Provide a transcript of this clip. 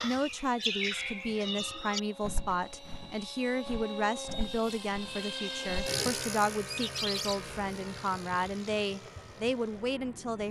No tragedies could be in this primeval spot, and here he would rest and build again for the future. First, the dog would seek for his old friend and comrade, and they would wait until they